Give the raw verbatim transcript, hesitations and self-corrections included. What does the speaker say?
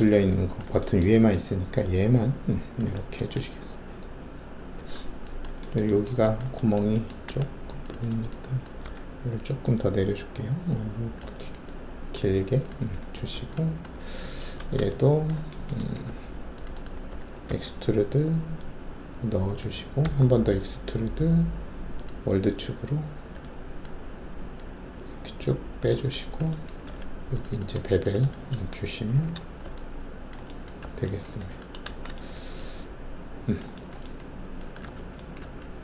눌려있는 거 버튼 위에만 있으니까 얘만 음, 이렇게 해주시겠습니다. 여기가 구멍이 조금 보이니까 얘를 조금 더 내려줄게요. 이렇게 길게 음, 주시고 얘도 음, 엑스트루드 넣어주시고 한 번 더 엑스트루드 월드축으로 이렇게 쭉 빼주시고 여기 이제 베벨 주시면 되겠습니다. 음.